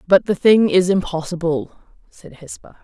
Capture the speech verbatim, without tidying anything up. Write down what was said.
"But the thing is impossible," said Hesper.